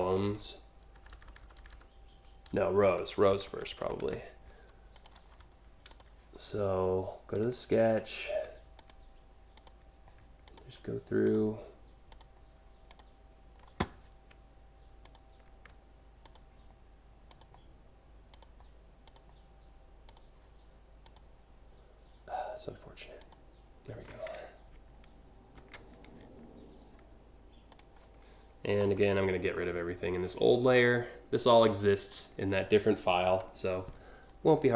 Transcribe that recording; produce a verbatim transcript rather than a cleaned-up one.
columns. No, rows. Rows first, probably. So go to the sketch. Just go through. That's unfortunate. There we go. And again, I'm going to get rid of everything in this old layer. This all exists in that different file, so won't be hard.